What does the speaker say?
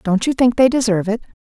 Don't you think they deserve it?